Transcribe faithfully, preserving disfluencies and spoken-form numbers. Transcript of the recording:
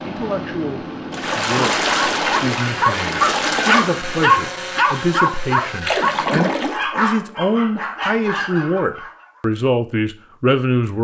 intellectual work is entertaining. It is a pleasure, a dissipation, and is its own highest reward. The result, these revenues were